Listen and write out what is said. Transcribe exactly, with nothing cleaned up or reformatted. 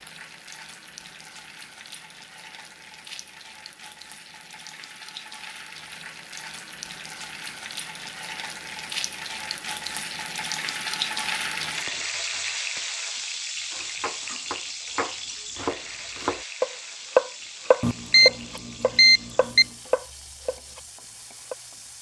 (no speech)